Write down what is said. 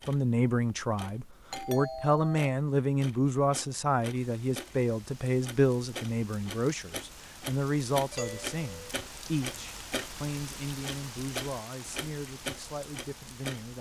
from the neighboring tribe, or tell a man living in bourgeois society that he has failed to pay his bills at the neighboring grocer's, and the results are the same. Each Plains Indian and bourgeois is smeared with a slightly different veneer